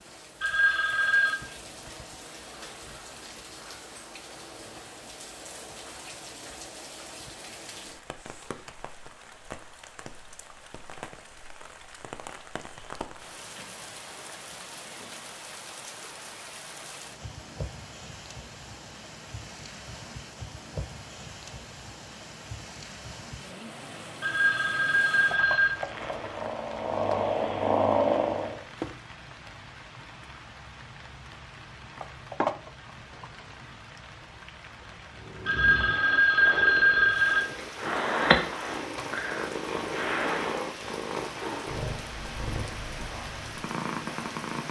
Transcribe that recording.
(no speech)